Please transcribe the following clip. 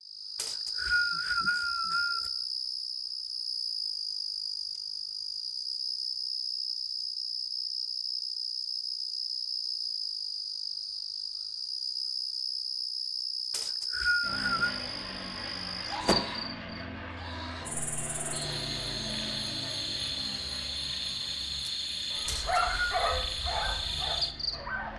(no speech)